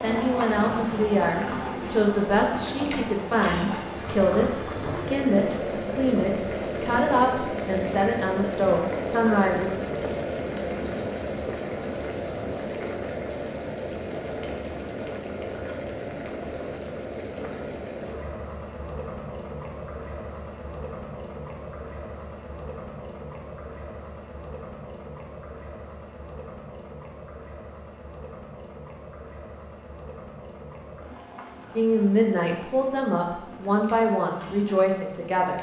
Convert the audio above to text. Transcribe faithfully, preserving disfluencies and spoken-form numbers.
Then he went out into the yard, chose the best sheep he could find, killed it, skinned it, cleaned it, cut it up, and set it on the stove, sunrising. King in midnight pulled them up, one by one, rejoicing together.